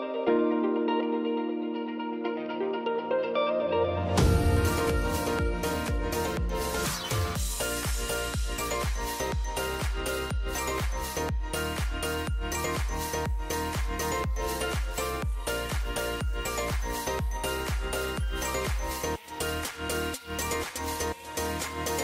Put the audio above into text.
(no speech)